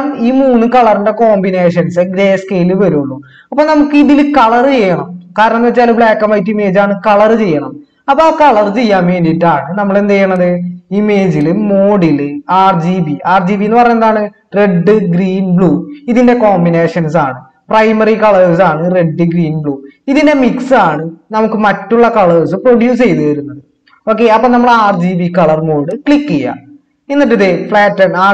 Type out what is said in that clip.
ഈ 3 കളറിന്റെ combinations grey scale വരുള്ളൂ. അപ്പൊ നമുക്ക് ഇതിൽ കളർ ചെയ്യണം. കാരണം എന്ന് വെച്ചാൽ ബ്ലാക്ക് ആൻഡ് വൈറ്റ് ഇമേജ് ആണ്, കളർ ചെയ്യണം. അപ്പൊ ആ കളർ ചെയ്യാൻ വേണ്ടിയിട്ടാണ് നമ്മൾ എന്ത് ചെയ്യണത്, ഇമേജില് മോഡില് RGB എന്ന് പറയുന്നത് എന്താണ്, റെഡ് ഗ്രീൻ ബ്ലൂ, ഇതിന്റെ കോമ്പിനേഷൻസ് ആണ്. പ്രൈമറി കളേഴ്സ് ആണ് റെഡ് ഗ്രീൻ ബ്ലൂ, ഇതിന്റെ മിക്സ് ആണ് നമുക്ക് മറ്റുള്ള കളേഴ്സ് പ്രൊഡ്യൂസ് ചെയ്ത് തരുന്നത്. ഓക്കെ, അപ്പൊ നമ്മൾ RGB കളർ മോഡ് ക്ലിക്ക് ചെയ്യാം. എന്നിട്ട് ഇത് ഫ്ലാറ്റൺ